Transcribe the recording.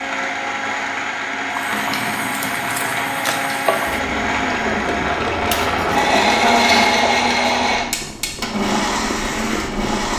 (no speech)